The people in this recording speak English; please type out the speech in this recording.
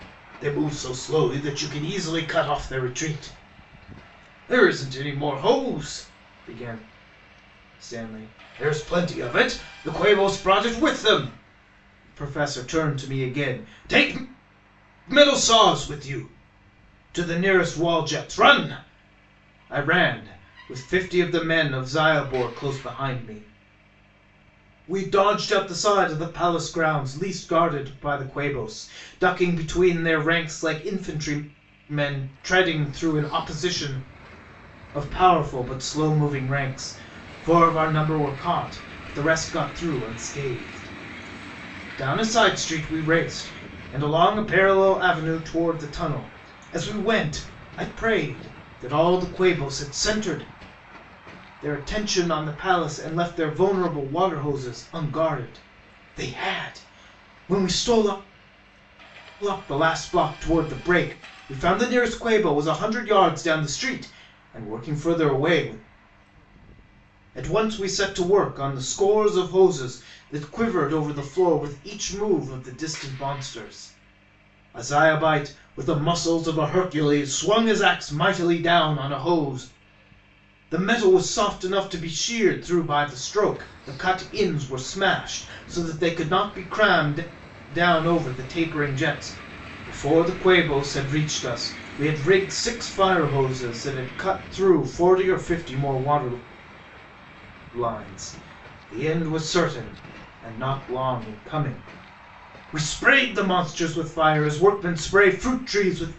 They move so slowly that you can easily cut off their retreat. There isn't any more hose, began Stanley. There's plenty of it. The Quabos brought it with them. The professor turned to me again. Take metal saws with you to the nearest wall jets. Run! I ran, with 50 of the men of Zyobor close behind me. We dodged up the side of the palace grounds least guarded by the Quabos, ducking between their ranks like infantrymen treading through an opposition of powerful but slow-moving ranks. 4 of our number were caught, but the rest got through unscathed. Down a side street we raced, and along a parallel avenue toward the tunnel. As we went, I prayed that all the Quabos had centered their attention on the palace and left their vulnerable water hoses unguarded. They had. When we stole up the last block toward the break, we found the nearest Quabo was 100 yards down the street and working further away. At once we set to work on the scores of hoses that quivered over the floor with each move of the distant monsters. A Zyobite with the muscles of a Hercules swung his axe mightily down on a hose. The metal was soft enough to be sheared through by the stroke. The cut ends were smashed so that they could not be crammed down over the tapering jets. Before the Quabos had reached us, we had rigged 6 fire hoses that had cut through 40 or 50 more water lines. The end was certain, and not long in coming. We sprayed the monsters with fire as workmen spray fruit trees with